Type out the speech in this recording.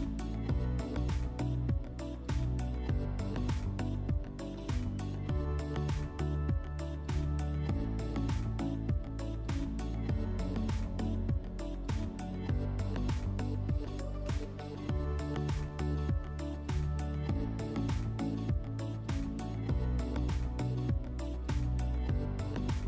(no speech)